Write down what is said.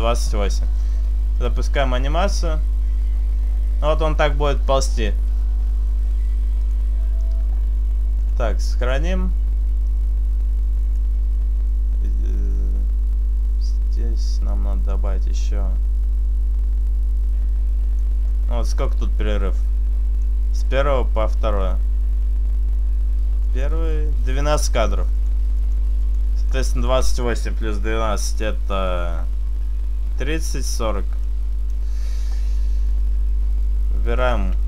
28. Запускаем анимацию. Вот он так будет ползти. Так, сохраним. Здесь нам надо добавить еще. Вот сколько тут перерыв? С 1 по 2. Первый 12 кадров. Соответственно, 28 плюс 12 это 30-40. Выбираем